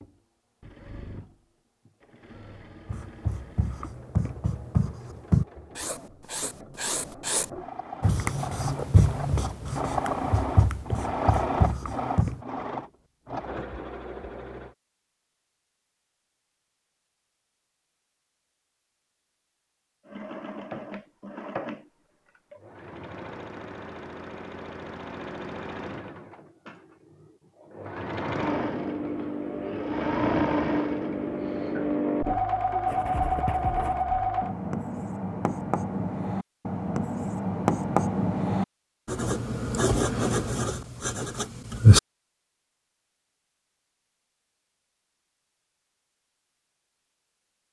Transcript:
(no speech)